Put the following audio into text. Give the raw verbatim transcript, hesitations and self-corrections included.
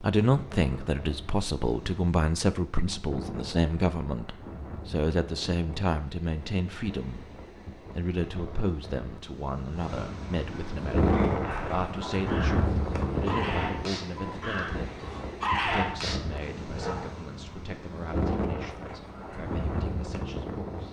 I do not think that it is possible to combine several principles in the same government, so as at the same time to maintain freedom, and really to oppose them to one another, met with in America. But to say the truth, it is not an organ of infidelity. Attempts have been made by some governments to protect the morality of nations by prohibiting the censorship of books.